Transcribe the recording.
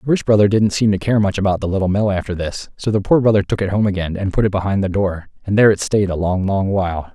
Rich brother didn't seem to care much about the little mill after this, so the poor brother took it home again and put it behind the door, and there it stayed a long, long while.